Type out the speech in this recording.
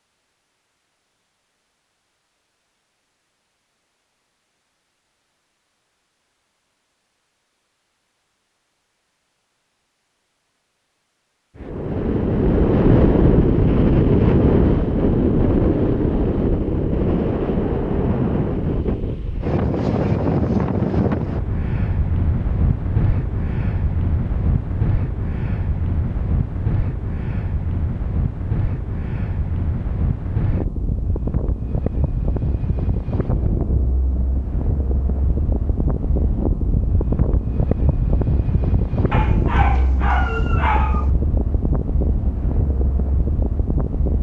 (no speech)